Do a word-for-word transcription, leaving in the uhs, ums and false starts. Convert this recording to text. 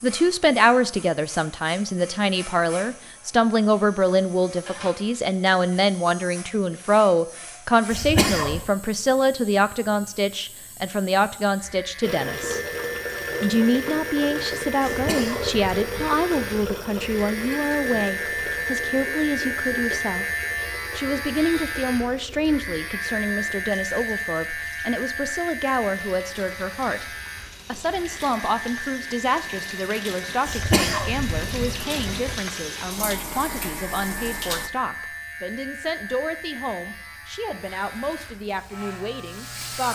The two spend hours together sometimes in the tiny parlor, stumbling over Berlin Wool difficulties and now and then wandering to and fro, conversationally, from Priscilla to the octagon stitch, and from the octagon stitch to Dennis. "And you need not be anxious about going," she added, "for I will rule the country while you are away, as carefully as you could yourself." She was beginning to feel more strangely concerning Mister Dennis Oglethorpe, and it was Priscilla Gower who had stirred her heart. A sudden slump often proves disastrous to the regular stock exchange gambler who is paying differences on large quantities of unpaid-for stock. Bendon sent Dorothy home. She had been out most of the afternoon waiting, thought